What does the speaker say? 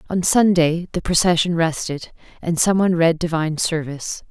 On Sunday, the procession rested, and someone read divine service.